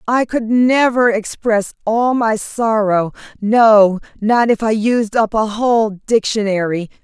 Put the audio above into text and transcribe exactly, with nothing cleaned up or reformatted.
I could never express all my sorrow. No, not if I used up a whole dictionary.